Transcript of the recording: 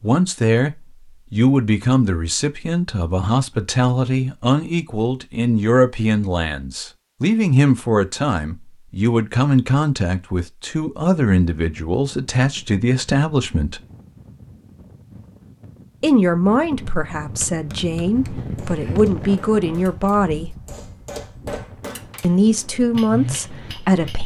Once there, you would become the recipient of a hospitality unequaled in European lands. Leaving him for a time, you would come in contact with 2 other individuals attached to the establishment. In your mind, perhaps, said Jane, but it wouldn't be good in your body. In these 2 months, at a